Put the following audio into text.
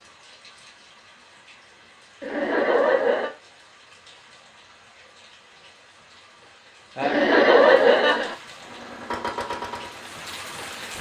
(no speech)